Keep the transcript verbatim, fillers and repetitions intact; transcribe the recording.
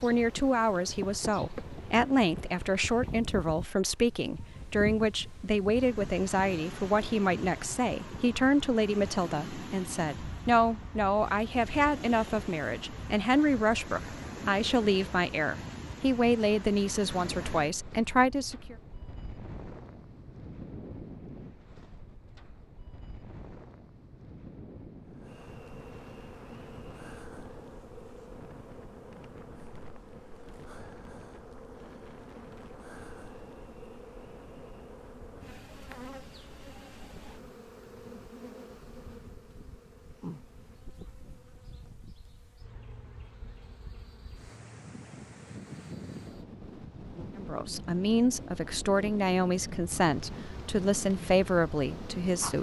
For near two hours he was so. At length, after a short interval from speaking, during which they waited with anxiety for what he might next say, he turned to Lady Matilda and said, "No, no, I have had enough of marriage, and Henry Rushbrook, I shall leave my heir." He waylaid the nieces once or twice and tried to secure a means of extorting Naomi's consent to listen favorably to his suit.